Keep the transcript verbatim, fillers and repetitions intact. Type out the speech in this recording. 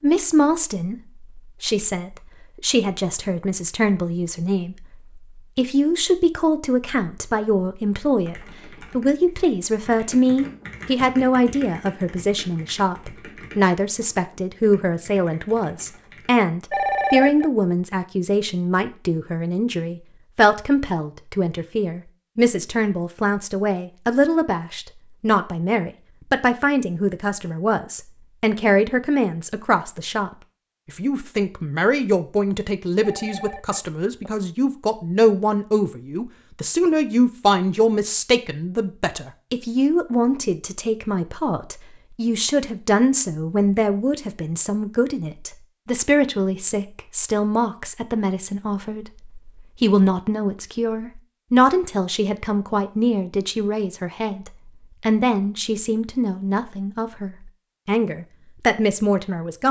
"Miss Marston," she said (she had just heard Missus Turnbull use her name), "if you should be called to account by your employer, will you please refer to me?" He had no idea of her position in the shop, neither suspected who her assailant was, and, fearing the woman's accusation might do her an injury, felt compelled to interfere. Missus Turnbull flounced away, a little abashed, not by Mary, but by finding who the customer was, and carried her commands across the shop. "If you think, Mary, you're going to take liberties with customers because you've got no one over you, the sooner you find you're mistaken, the better." "If you wanted to take my part, you should have done so when there would have been some good in it. The spiritually sick still mocks at the medicine offered. He will not know its cure." Not until she had come quite near did she raise her head, and then she seemed to know nothing of her. Anger that Miss Mortimer was gone